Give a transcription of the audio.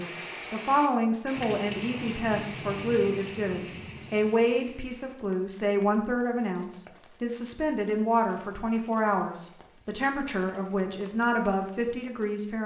The following simple and easy test for glue is given. A weighed piece of glue, say 1/3 of an ounce, is suspended in water for 24 hours, the temperature of which is not above 50° Fahr.